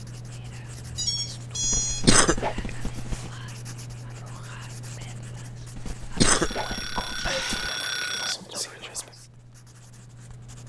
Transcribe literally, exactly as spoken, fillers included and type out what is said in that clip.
(no speech)